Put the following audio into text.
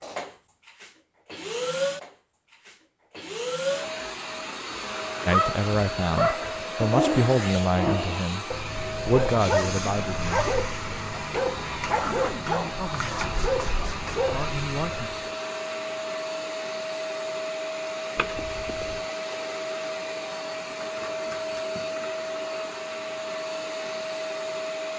Knight ever I found, for much beholden am I unto him. Would God he would abide with me.